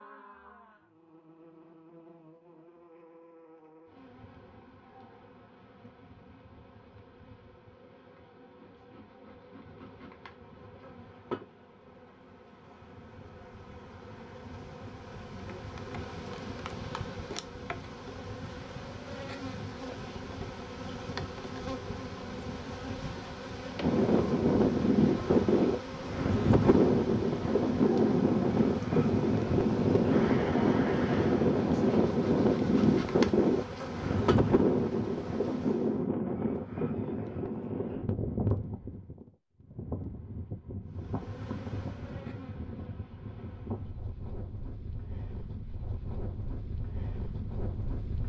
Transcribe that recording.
(no speech)